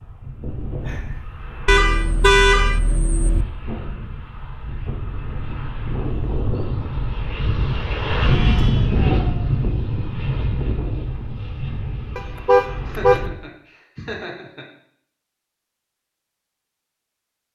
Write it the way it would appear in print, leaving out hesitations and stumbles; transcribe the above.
(no speech)